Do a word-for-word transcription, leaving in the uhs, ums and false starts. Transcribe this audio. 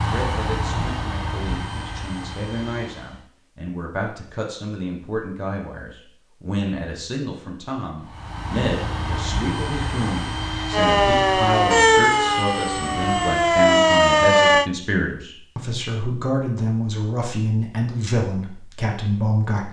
And we're about to cut some of the important guide wires, when, at a signal from Tom, Ned, with a sweep of his broom, sent a big pile of dirt, sawdust, and wind black down on the heads of the conspirators. The officer who guarded them was a ruffian and a villain, Captain Baumgartner.